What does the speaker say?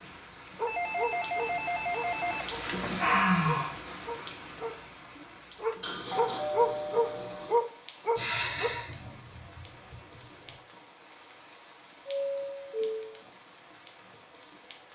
(no speech)